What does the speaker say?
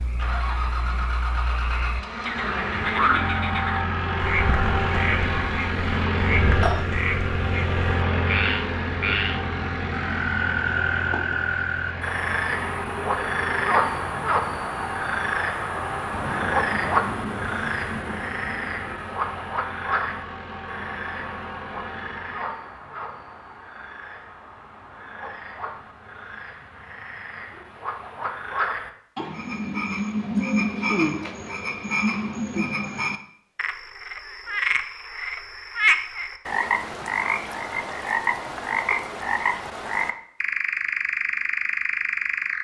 (no speech)